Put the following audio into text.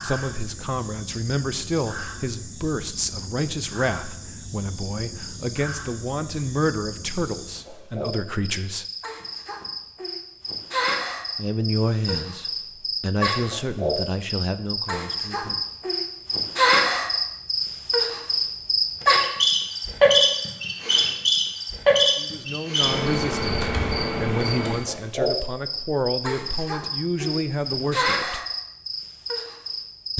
Some of his comrades remember still his bursts of righteous wrath, when a boy, against the wanton murder of turtles and other creatures. I am in your hands, and I feel certain that I shall have no cause to repent. He was no non-resistant, and when he once entered upon a quarrel, the opponent usually had the worst of it.